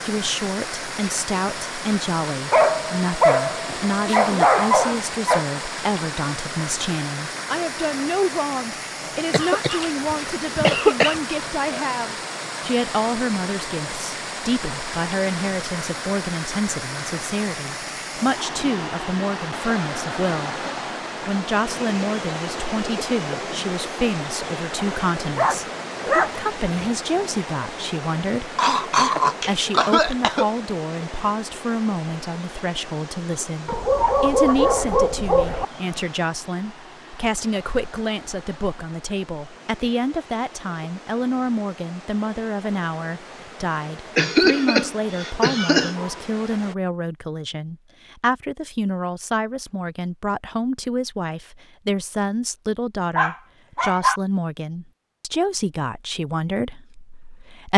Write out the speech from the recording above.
He was short and stout and jolly. Nothing, not even the iciest reserve, ever daunted Miss Channing. I have done no wrong. It is not doing wrong to develop the one gift I have. She had all her mother's gifts, deepened by her inheritance of Morgan intensity and sincerity, much, too, of the Morgan firmness of will. When Jocelyn Morgan was 22, she was famous over 2 continents. What company has Josie got, she wondered, as she opened the hall door and paused for a moment on the threshold to listen. Aunt Anise sent it to me, answered Jocelyn, casting a quick glance at the book on the table. At the end of that time, Eleanor Morgan, the mother of an hour, died. 3 months later, Paul Morgan was killed in a railroad collision. After the funeral, Cyrus Morgan brought home to his wife their son's little daughter, Jocelyn Morgan. What's Josie got, she wondered.